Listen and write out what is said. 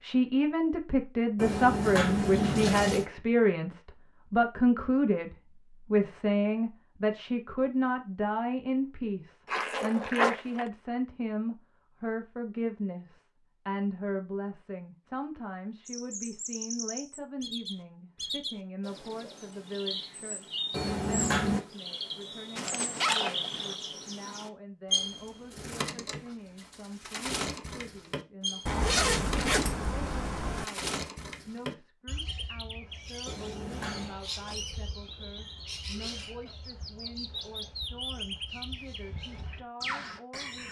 She even depicted the suffering which she had experienced, but concluded with saying that she could not die in peace until she had sent him her forgiveness and her blessing. Sometimes she would be seen late of an evening, sitting in the porch of the village church, and returning from the field would now and then overhear her singing some faint ditty in the hall. No screech owl stir a wing about thy sepulchre, no boisterous winds or storms come hither to starve or